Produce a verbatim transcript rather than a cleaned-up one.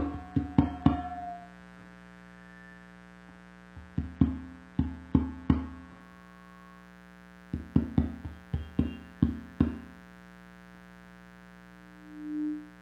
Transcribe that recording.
(no speech)